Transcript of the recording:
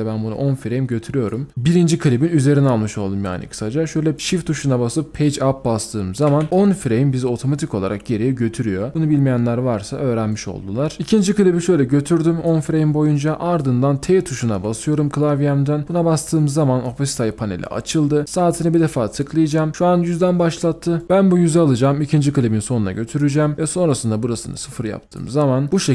Ben bunu 10 frame götürüyorum. Birinci klibin üzerine almış oldum yani kısaca. Şöyle shift tuşuna basıp page up bastığım zaman 10 frame bizi otomatik olarak geriye götürüyor. Bunu bilmeyenler varsa öğrenmiş oldular. İkinci klibi şöyle götürdüm 10 frame boyunca. Ardından T tuşuna basıyorum klavyemden. Buna bastığım zaman opacity paneli açıldı. Saatini bir defa tıklayacağım. Şu an 100'den başlattı. Ben bu 100'ü alacağım. İkinci klibin sonuna götüreceğim ve sonrasında burasını 0 yaptığım zaman bu şekilde